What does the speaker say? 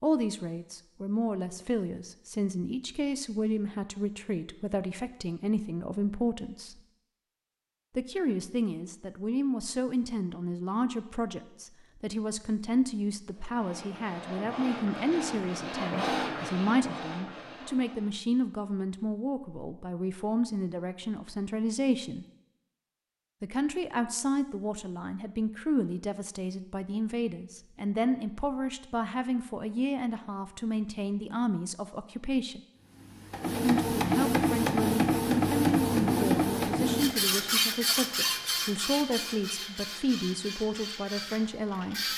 All these raids were more or less failures, since in each case William had to retreat without effecting anything of importance. The curious thing is that William was so intent on his larger projects that he was content to use the powers he had without making any serious attempt, as he might have done, to make the machine of government more workable by reforms in the direction of centralization. The country outside the waterline had been cruelly devastated by the invaders, and then impoverished by having for a year and a half to maintain the armies of occupation. William to help the French opposition to the wishes of his subjects, who saw their fleets but feebly supported by their French allies,